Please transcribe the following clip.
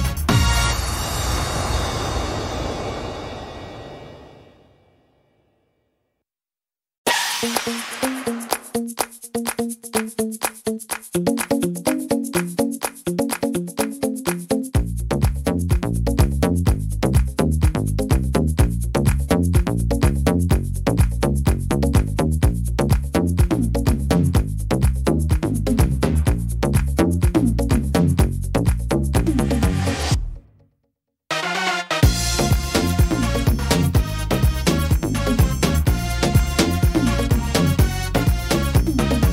(no speech)